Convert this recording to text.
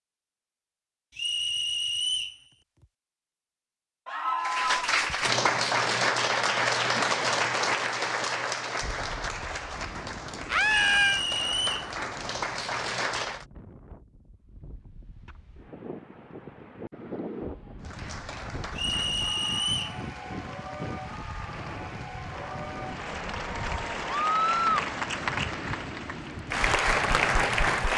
(no speech)